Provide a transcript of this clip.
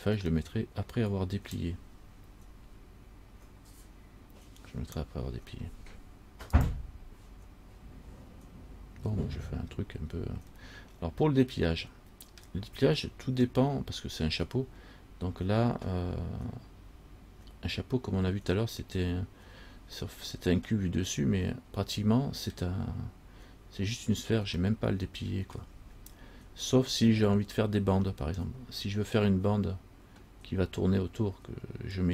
Enfin, je le mettrai après avoir déplié. Je le mettrai après avoir déplié. Bon, je fais un truc un peu... Alors pour le dépliage, tout dépend, parce que c'est un chapeau. Donc là, un chapeau, comme on a vu tout à l'heure, c'était un cube vu dessus, mais pratiquement, c'est juste une sphère, j'ai même pas à le déplier, quoi. Sauf si j'ai envie de faire des bandes, par exemple. Si je veux faire une bande qui va tourner autour, que je mets